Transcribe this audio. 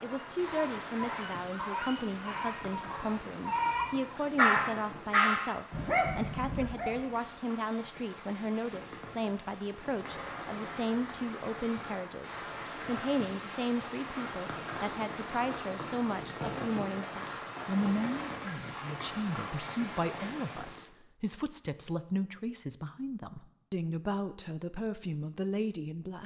It was too dirty for Mrs. Allen to accompany her husband to the pump room. He accordingly set off by himself, and Catherine had barely watched him down the street when her notice was claimed by the approach of the same two open carriages, containing the same three people that had surprised her so much a few mornings back. When the man came from the chamber pursued by all of us, his footsteps left no traces behind them. About her the perfume of the lady in black.